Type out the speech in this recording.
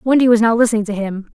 Wendy was now listening to him.